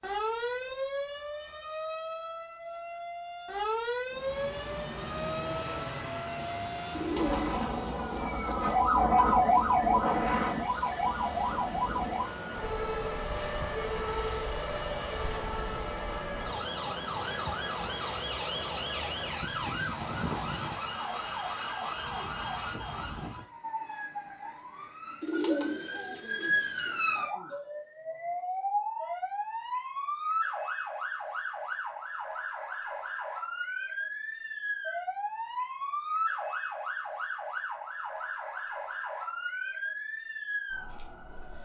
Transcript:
(no speech)